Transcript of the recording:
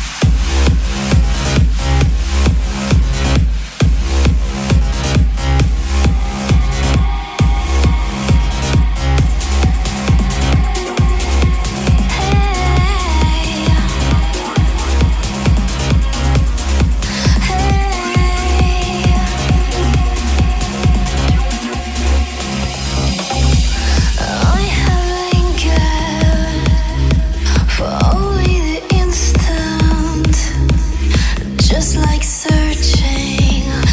(no speech)